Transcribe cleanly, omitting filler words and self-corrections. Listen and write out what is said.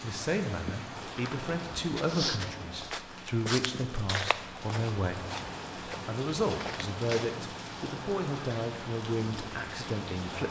In the same manner, he befriended 2 other countries through which they passed on their way, and the result was a verdict that the boy had died from a wound accidentally inflicted